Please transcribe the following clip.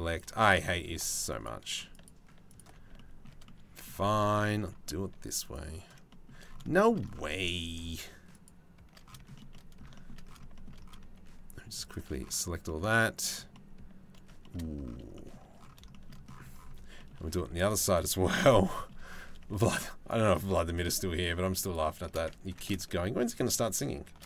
Select. I hate you so much. Fine, I'll do it this way. No way. Just quickly select all that. Ooh. And we'll do it on the other side as well. I don't know if Vladimir's still here, but I'm still laughing at that. You kids going, when's he going to start singing?